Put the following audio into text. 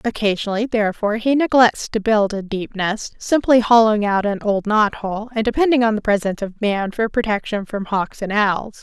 Occasionally, therefore, he neglects to build a deep nest, simply hollowing out an old knothole and depending on the presence of man for protection from hawks and owls.